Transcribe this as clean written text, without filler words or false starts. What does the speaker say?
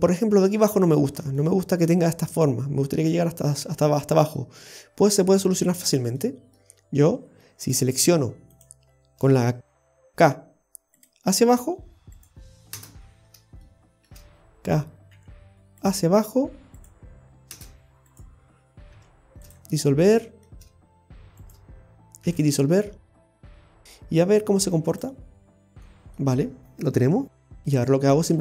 Por ejemplo, de aquí abajo no me gusta que tenga esta forma, me gustaría que llegara hasta abajo. Pues se puede solucionar fácilmente. Yo, si selecciono con la K hacia abajo, K hacia abajo, disolver, X disolver, y a ver cómo se comporta. Vale, lo tenemos. Y ahora lo que hago es